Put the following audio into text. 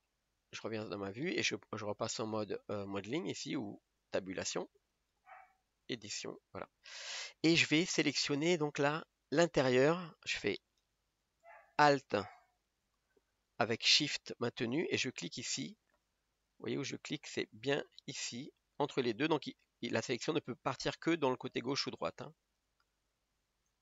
Je reviens dans ma vue et je repasse en mode modeling ici, ou tabulation, édition, voilà. Et je vais sélectionner donc là l'intérieur. Je fais Alt avec Shift maintenu et je clique ici. Vous voyez où je clique, c'est bien ici, entre les deux. Donc la sélection ne peut partir que dans le côté gauche ou droite, hein.